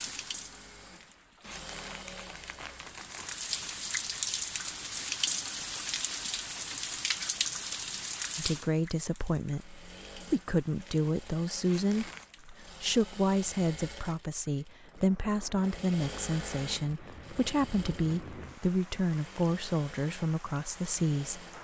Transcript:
To gray disappointment. We couldn't do it, though, Susan. Shook wise heads of prophecy, then passed on to the next sensation, which happened to be the return of 4 soldiers from across the seas,